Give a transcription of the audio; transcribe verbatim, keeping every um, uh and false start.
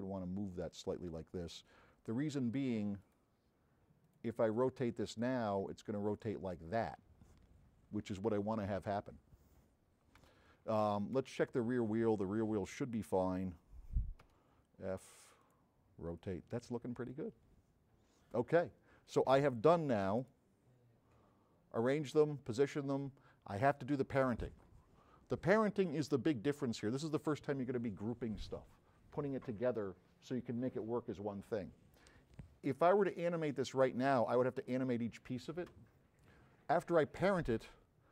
I want to move that slightly like this. The reason being, if I rotate this now, it's going to rotate like that, which is what I want to have happen. Um, let's check the rear wheel. The rear wheel should be fine. F, rotate. That's looking pretty good. Okay, so I have done now, arrange them, position them. I have to do the parenting. The parenting is the big difference here. This is the first time you're going to be grouping stuff, putting it together so you can make it work as one thing. If I were to animate this right now, I would have to animate each piece of it. After I parent it,